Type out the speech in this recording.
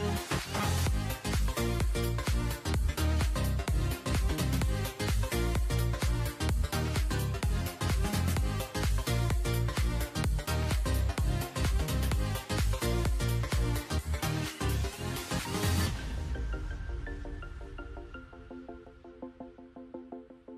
(no speech)